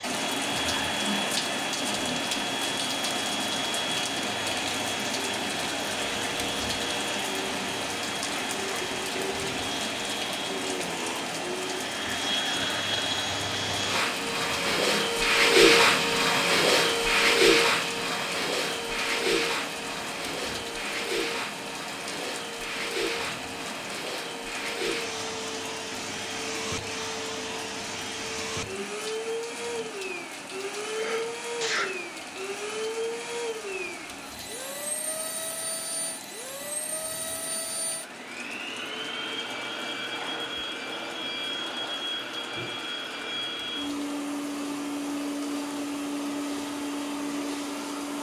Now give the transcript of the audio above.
(no speech)